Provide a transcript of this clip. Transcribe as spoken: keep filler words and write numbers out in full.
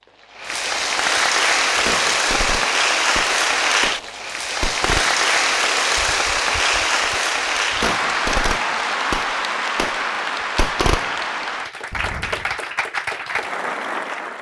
(no speech)